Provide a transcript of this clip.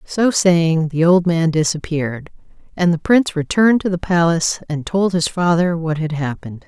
So saying, the old man disappeared, and the prince returned to the palace and told his father what had happened.